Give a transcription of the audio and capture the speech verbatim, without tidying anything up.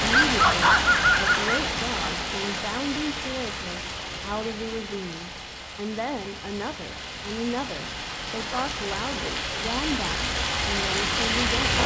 Immediately, a great dog came bounding towards her out of the ravine, and then another and another. They barked loudly, ran back, and then turned again.